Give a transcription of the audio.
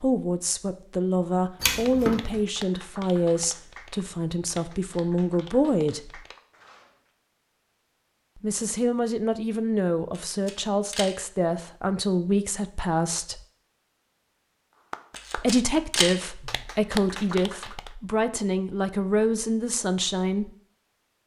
Forward swept the lover, all impatient fires, to find himself before Mungo Boyd. Mrs. Hilmer did not even know of Sir Charles Dyke's death until weeks had passed. "A detective?" echoed Edith, brightening like a rose in the sunshine.